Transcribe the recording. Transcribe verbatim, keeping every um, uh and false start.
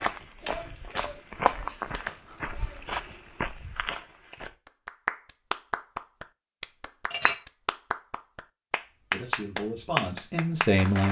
Suitable response in the same line.